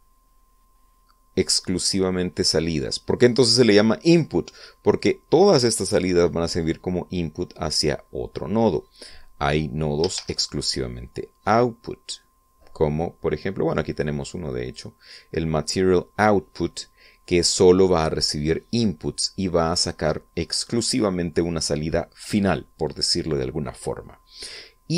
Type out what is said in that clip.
exclusivamente salidas. ¿Por qué entonces se le llama input? Porque todas estas salidas van a servir como input hacia otro nodo. Hay nodos exclusivamente output, como por ejemplo, bueno, aquí tenemos uno de hecho, el material output, que solo va a recibir inputs y va a sacar exclusivamente una salida final, por decirlo de alguna forma.